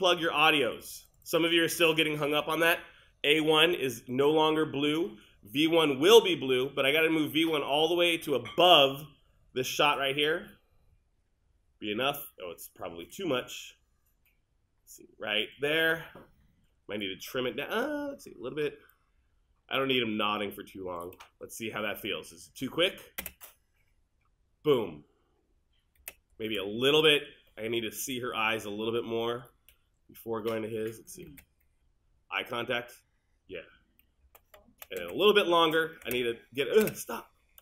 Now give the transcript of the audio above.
plug your audios. Some of you are still getting hung up on that. A1 is no longer blue. V1 will be blue, but I got to move V1 all the way to above this shot right here. Be enough? Oh, it's probably too much. Let's see, right there. Might need to trim it down. Let's see, a little bit. I don't need them nodding for too long. Let's see how that feels. Is it too quick? Boom. Maybe a little bit. I need to see her eyes a little bit more before going to his. Let's see. Eye contact. Yeah. And a little bit longer. I need to get, stop.